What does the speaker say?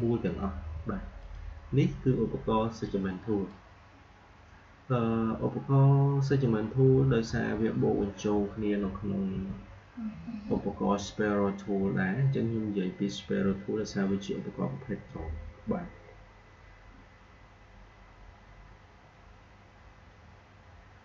mua từng bạn nít cứ upaco settlement tool upaco settlement tool đời xa việc bộ châu kia nó không upaco sparrow tool đá chân như vậy pi sparrow tool là sao với chuyện upaco petrol bạn